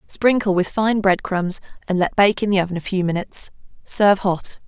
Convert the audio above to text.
Sprinkle with fine breadcrumbs and let bake in the oven a few minutes. Serve hot.